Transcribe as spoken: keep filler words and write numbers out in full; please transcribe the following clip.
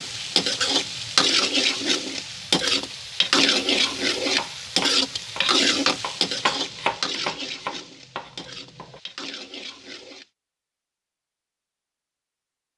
(no speech)